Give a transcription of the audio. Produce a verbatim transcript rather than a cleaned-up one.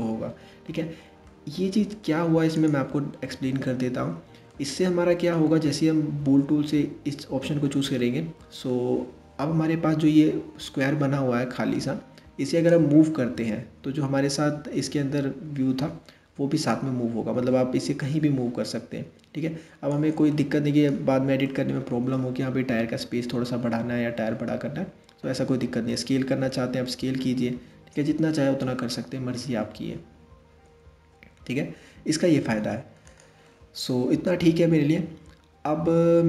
होगा, ठीक है। ये चीज़ क्या हुआ इसमें मैं आपको एक्सप्लेन कर देता हूँ। इससे हमारा क्या होगा, जैसे हम बोल्ड टूल से इस ऑप्शन को चूज़ करेंगे, सो अब हमारे पास जो ये स्क्वायर बना हुआ है खाली सा, इसे अगर हम मूव करते हैं तो जो हमारे साथ इसके अंदर व्यू था वो भी साथ में मूव होगा, मतलब आप इसे कहीं भी मूव कर सकते हैं, ठीक है। अब हमें कोई दिक्कत नहीं है बाद में एडिट करने में प्रॉब्लम हो कि यहाँ पे टायर का स्पेस थोड़ा सा बढ़ाना है या टायर बड़ा करना है, तो ऐसा कोई दिक्कत नहीं है। स्केल करना चाहते हैं आप स्केल कीजिए, ठीक है, जितना चाहे उतना कर सकते हैं, मर्जी आपकी है, ठीक है। इसका ये फ़ायदा है, सो इतना ठीक है मेरे लिए। अब